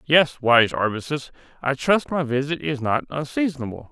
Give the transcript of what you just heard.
Yes, wise Arbutus, I trust my visit is not unseasonable.